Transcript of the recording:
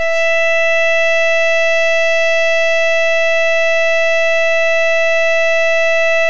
(no speech)